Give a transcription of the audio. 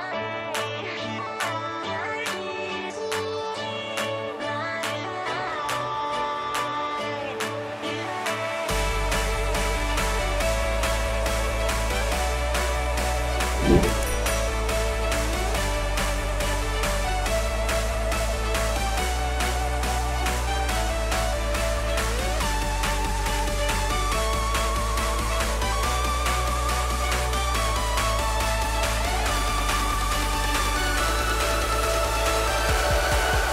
(no speech)